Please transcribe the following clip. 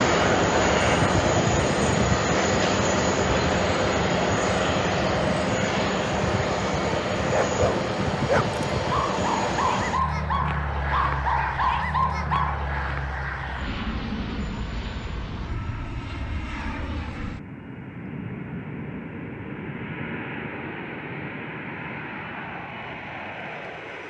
(no speech)